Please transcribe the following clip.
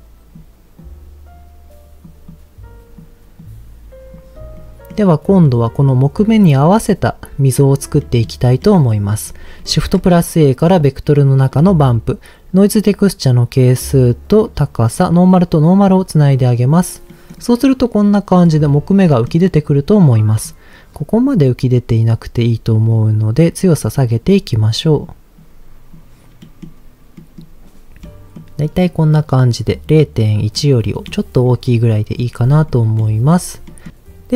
では今度はこの木目に合わせた溝を作っていきたいと思います。シフトプラス A からベクトルの中のバンプ、ノイズテクスチャの係数と高さ、ノーマルとノーマルをつないであげます。そうするとこんな感じで木目が浮き出てくると思います。ここまで浮き出ていなくていいと思うので強さ下げていきましょう。だいたいこんな感じで 0.1 よりをちょっと大きいぐらいでいいかなと思います。